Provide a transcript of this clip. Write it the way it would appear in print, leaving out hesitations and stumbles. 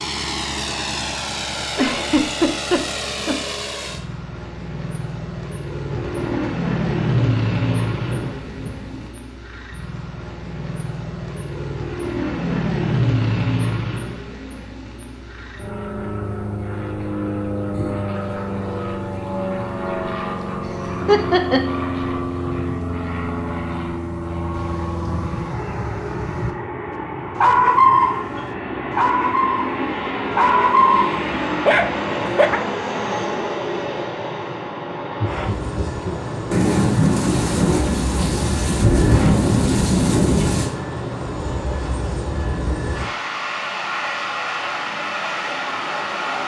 (no speech)